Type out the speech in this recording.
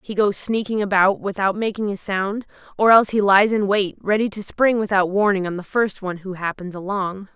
He goes sneaking about without making a sound, or else he lies in wait, ready to spring without warning on the first one who happens along.